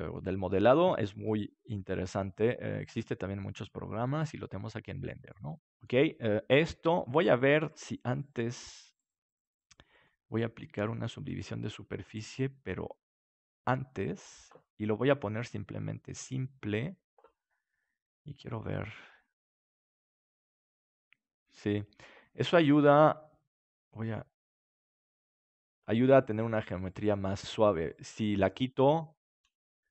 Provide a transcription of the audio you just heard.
del modelado es muy interesante. Existe también muchos programas y lo tenemos aquí en Blender, ¿no? Ok, esto voy a ver si antes voy a aplicar una subdivisión de superficie, pero antes, y lo voy a poner simplemente simple. Y quiero ver. Sí, eso ayuda a tener una geometría más suave. Si la quito,